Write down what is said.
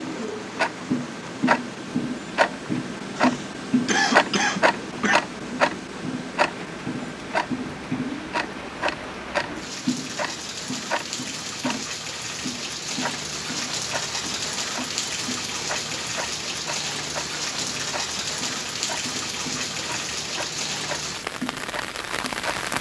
(no speech)